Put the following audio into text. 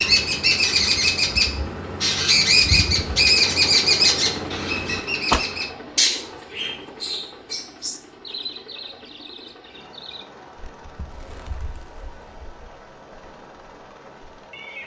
(no speech)